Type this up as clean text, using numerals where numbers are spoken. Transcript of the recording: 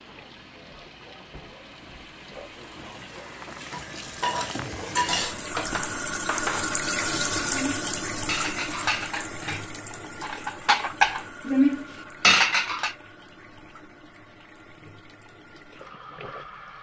(no speech)